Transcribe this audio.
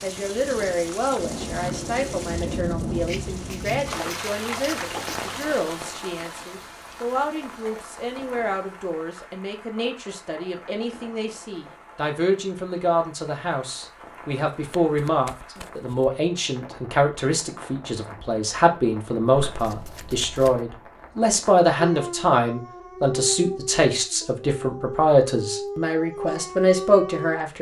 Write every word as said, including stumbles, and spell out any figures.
As your literary well-wisher, I stifle my maternal feelings and congratulate you unreservedly. Girls, she answered, go out in groups anywhere out of doors and make a nature study of anything they see. Diverging from the garden to the house, we have before remarked that the more ancient and characteristic features of the place had been, for the most part, destroyed, less by the hand of time than to suit the tastes of different proprietors. My request when I spoke to her after